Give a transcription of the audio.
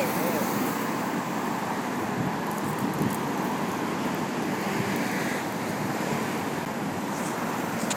(no speech)